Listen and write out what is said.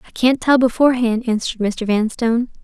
"I can't tell beforehand," answered Mr. Vanstone.